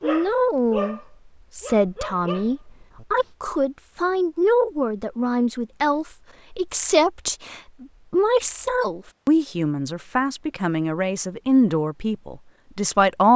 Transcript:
"No," said Tommy. "I could find no word that rhymes with elf except myself." We humans are fast becoming a race of indoor people, despite all